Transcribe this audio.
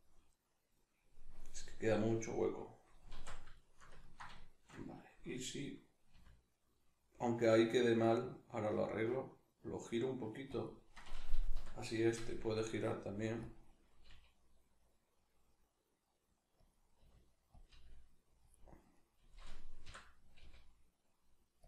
Es que queda mucho hueco. Vale, y si, aunque ahí quede mal, ahora lo arreglo, lo giro un poquito, así este puede girar también.